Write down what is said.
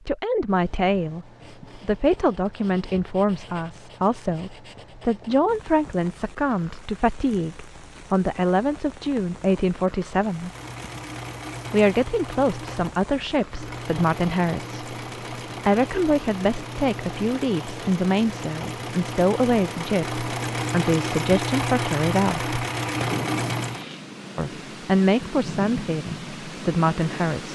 To end my tale, the fatal document informs us, also, that John Franklin succumbed to fatigue on the 11th of June, 1847. "We are getting close to some other ships," said Martin Harris. "I reckon we had best take a few reefs in the mainsail and stow away the jib," and these suggestions were carried out. "And make for Sand Haven," said Martin Harris.